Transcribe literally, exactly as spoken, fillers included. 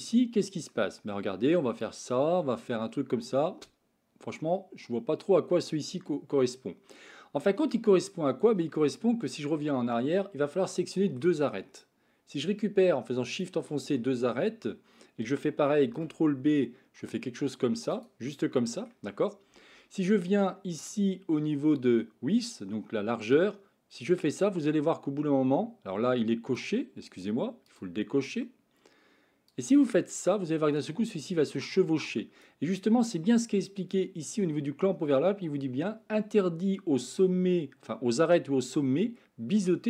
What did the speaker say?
ici, qu'est-ce qui se passe? Mais regardez, on va faire ça, on va faire un truc comme ça. Franchement, je ne vois pas trop à quoi celui-ci co correspond. En fin de compte, il correspond à quoi? Mais il correspond que si je reviens en arrière, il va falloir sélectionner deux arêtes. Si je récupère en faisant Shift enfoncé deux arêtes, et que je fais pareil, contrôle B, je fais quelque chose comme ça, juste comme ça, d'accord? Si je viens ici au niveau de width, donc la largeur, si je fais ça, vous allez voir qu'au bout d'un moment, alors là, il est coché, excusez-moi, il faut le décocher. Et si vous faites ça, vous allez voir que d'un seul coup, celui-ci va se chevaucher. Et justement, c'est bien ce qui est expliqué ici au niveau du clamp overlap. Il vous dit bien, interdit au sommet, enfin aux arêtes ou au sommet, biseauter